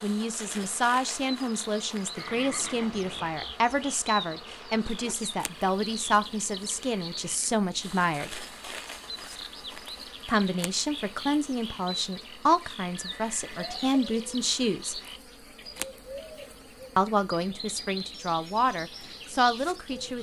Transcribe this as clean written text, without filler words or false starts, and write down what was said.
When used as a massage, Sandholm's lotion is the greatest skin beautifier ever discovered and produces that velvety softness of the skin which is so much admired. Combination for cleansing and polishing all kinds of russet or tan boots and shoes. While going to a spring to draw water, saw a little creature with